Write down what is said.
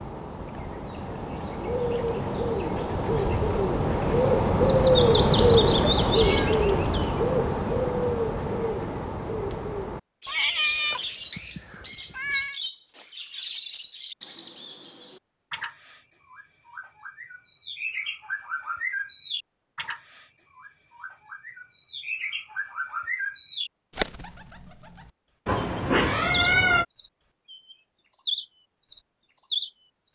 (no speech)